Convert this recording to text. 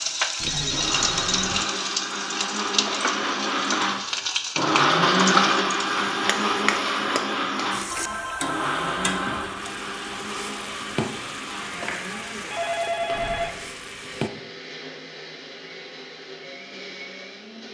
(no speech)